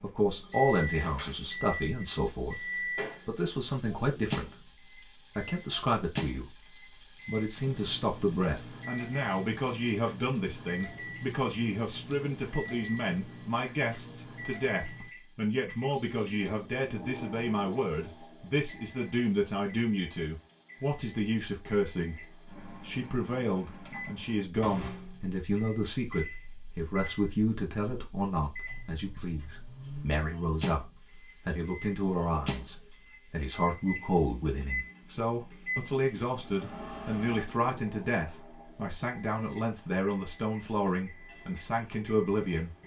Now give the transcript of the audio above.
Of course, all empty houses are stuffy and so forth, but this was something quite different. I can't describe it to you, but it seemed to stop the breath. And now, because ye have done this thing, because ye have striven to put these men, my guests, to death, and yet more because ye have dared to disobey my word, this is the doom that I doom you to. What is the use of cursing? She prevailed, and she is gone. And if you know the secret, it rests with you to tell it or not, as you please. Mary rose up, and he looked into her eyes, and his heart grew cold within him. So, utterly exhausted, and nearly frightened to death, I sank down at length there on the stone flooring, and sank into oblivion.